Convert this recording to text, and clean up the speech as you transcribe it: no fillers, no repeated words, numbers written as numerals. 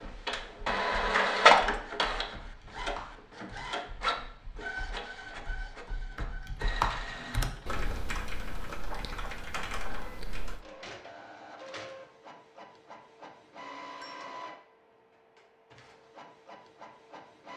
(no speech)